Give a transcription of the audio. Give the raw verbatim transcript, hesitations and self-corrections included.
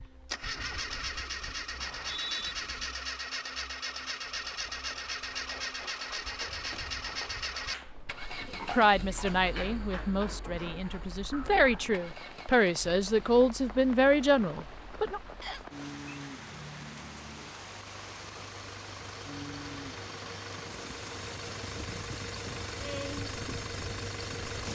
cried Mister Knightley, with most ready interposition. "Very true. Perry says the colds have been very general, but not...